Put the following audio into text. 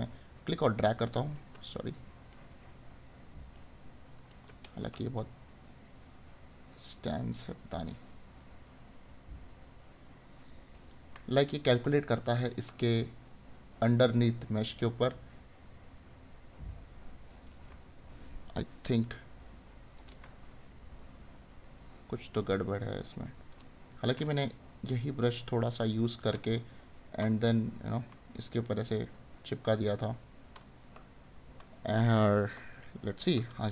Click और drag करता हूँ, सॉरी, हालांकि ये बहुत स्टैंस है, पता नहीं, लाइक ये कैलकुलेट करता है इसके अंडरनीथ मैश के ऊपर। आई थिंक कुछ तो गड़बड़ है इसमें, हालांकि मैंने यही ब्रश थोड़ा सा यूज़ करके एंड देन यू नो इसके ऊपर ऐसे चिपका दिया था। लेट्स सी, हाँ